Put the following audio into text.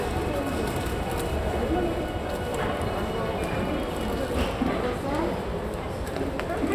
(no speech)